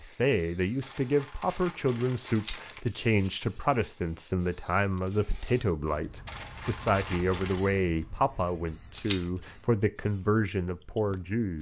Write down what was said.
say they used to give pauper children soup to change to Protestants in the time of the potato blight. Society over the way Papa went to for the conversion of poor Jews.